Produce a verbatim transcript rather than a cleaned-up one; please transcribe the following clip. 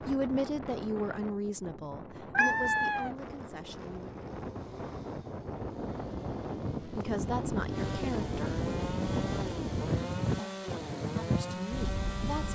You admitted that you were unreasonable, and it was the only concession because that's not your character. But that matters to me. That's